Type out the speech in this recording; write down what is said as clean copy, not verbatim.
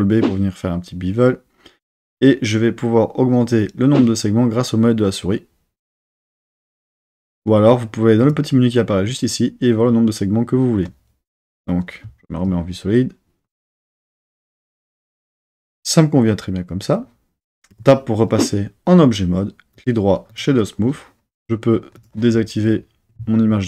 B pour venir faire un petit bevel. Et je vais pouvoir augmenter le nombre de segments grâce au molette de la souris. Ou alors vous pouvez aller dans le petit menu qui apparaît juste ici et voir le nombre de segments que vous voulez. Donc je me remets en vue solide. Ça me convient très bien comme ça. Tape pour repasser en objet mode. Clic droit, Shadow Smooth. Je peux désactiver mon image